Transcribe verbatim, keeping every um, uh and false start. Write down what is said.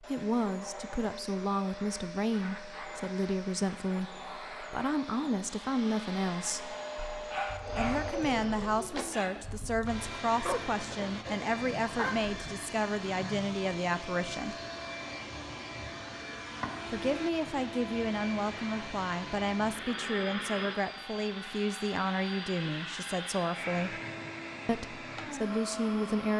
"It was, to put up so long with Mister Vrain," said Lydia resentfully. "But I'm honest if I'm nothing else." At her command, the house was searched, the servants cross-questioned, and every effort made to discover the identity of the apparition. "Forgive me if I give you an unwelcome reply, but I must be true and so regretfully refuse the honor you do me," she said sorrowfully. "But," said Lucian with an air